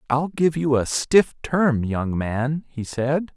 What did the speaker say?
"I'll give you a stiff term, young man," he said.